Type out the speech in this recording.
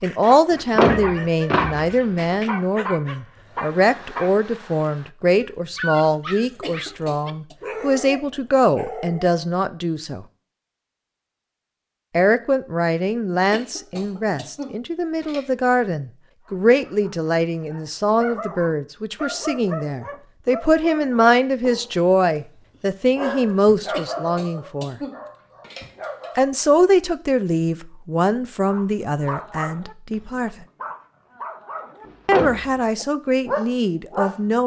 In all the town they remained neither man nor woman, erect or deformed, great or small, weak or strong, who is able to go and does not do so. Eric went riding lance in rest into the middle of the garden, greatly delighting in the song of the birds which were singing there. They put him in mind of his joy, the thing he most was longing for. And so they took their leave one from the other and departed. Never had I so great need of no